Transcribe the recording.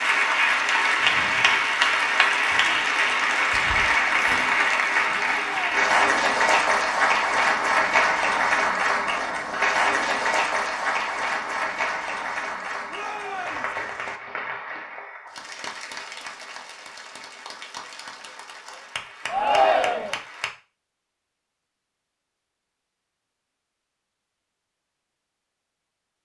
(no speech)